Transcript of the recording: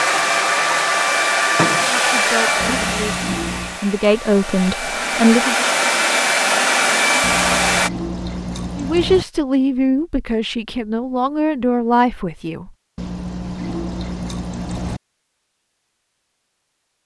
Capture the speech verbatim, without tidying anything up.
And the gate opened, and little... She wishes to leave you because she can no longer endure life with you.